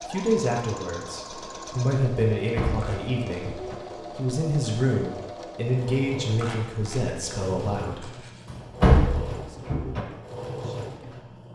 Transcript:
A few days afterwards, it might have been at 8 o'clock in the evening, he was in his room and engaged in making Cosette spell aloud.